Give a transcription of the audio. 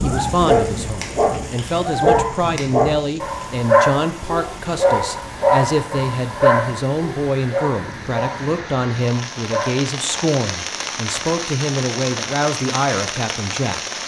He was fond of his home and felt as much pride in Nellie and John Parke Custis as if they had been his own boy and girl. Braddock looked on him with a gaze of scorn and spoke to him in a way that roused the ire of Captain Jack.